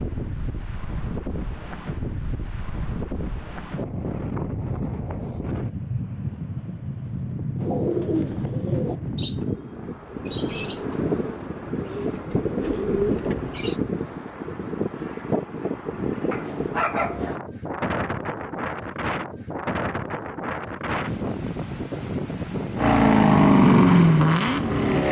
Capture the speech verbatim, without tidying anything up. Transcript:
(no speech)